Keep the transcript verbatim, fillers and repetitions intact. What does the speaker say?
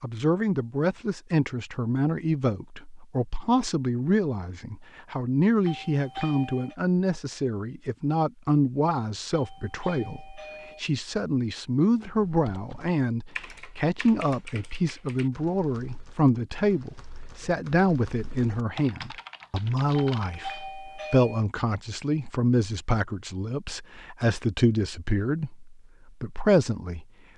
observing the breathless interest her manner evoked, or possibly realizing how nearly she had come to an unnecessary, if not unwise, self-betrayal, she suddenly smoothed her brow and, catching up a piece of embroidery from the table, sat down with it in her hand. "My life," fell unconsciously from Missus Packard's lips as the two disappeared. But presently